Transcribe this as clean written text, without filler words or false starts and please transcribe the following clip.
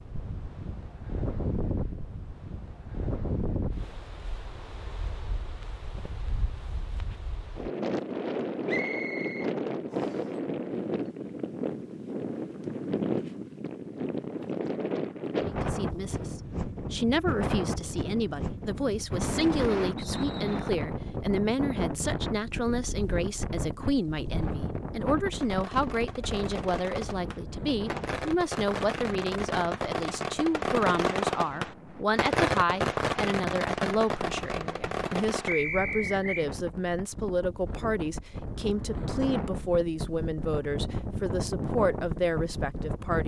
To see the missus. She never refused to see anybody. The voice was singularly sweet and clear, and the manner had such naturalness and grace as a queen might envy. In order to know how great the change of weather is likely to be, you must know what the readings of at least 2 barometers are, one at the high and another at the low pressure area. In history, representatives of men's political parties came to plead before these women voters for the support of their respective parties.